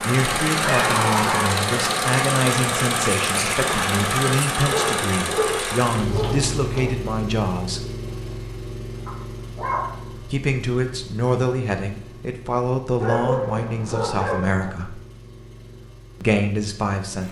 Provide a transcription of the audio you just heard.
Near 3 o'clock in the afternoon, this agonizing sensation affected me to an intense degree. Yawned, dislocated my jaws. Keeping to its northerly heading, it followed the long windings of South America. Gained as 5 cents.